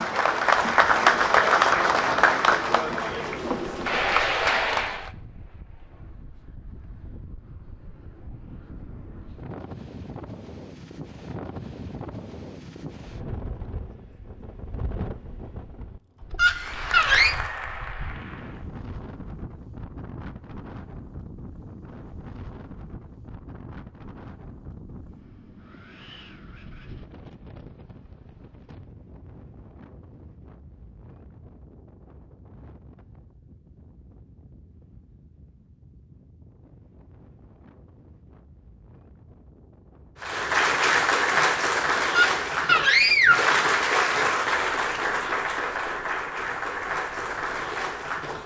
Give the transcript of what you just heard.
(no speech)